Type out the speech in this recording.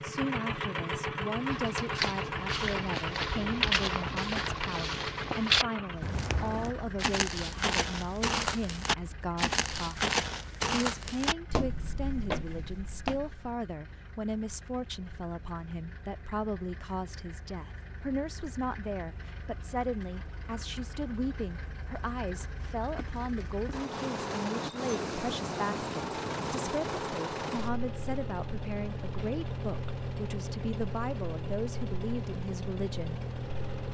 Soon after this, one desert tribe after another came under Muhammad's power, and finally, all of Arabia had acknowledged him as God's prophet. He was planning to extend his religion still farther when a misfortune fell upon him that probably caused his death. Her nurse was not there, but suddenly, as she stood weeping, her eyes fell upon the golden case in which lay the precious basket. To spread the hope, Muhammad set about preparing a great book, which was to be the Bible of those who believed in his religion.